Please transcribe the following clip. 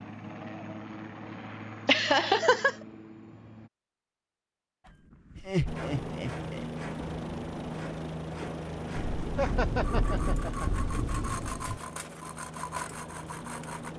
(no speech)